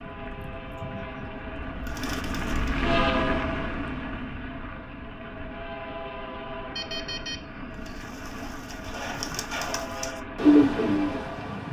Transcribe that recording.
(no speech)